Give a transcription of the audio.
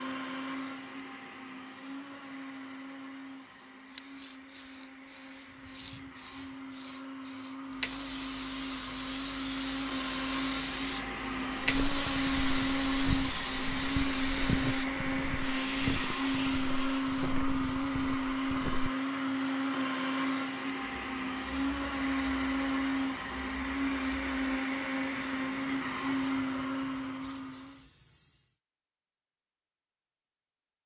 (no speech)